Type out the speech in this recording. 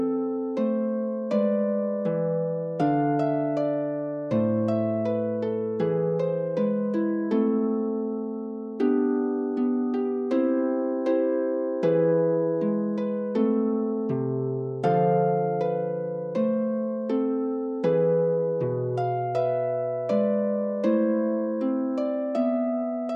(no speech)